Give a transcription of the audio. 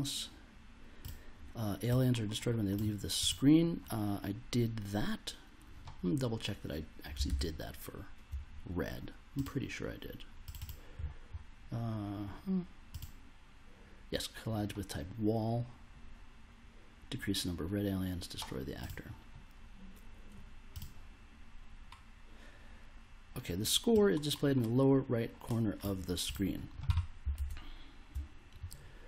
aliens are destroyed when they leave the screen. I did that. Let me double check that I actually did that for red. I'm pretty sure I did. Yes, collides with type wall. Decrease the number of red aliens, destroy the actor. Okay, the score is displayed in the lower right corner of the screen.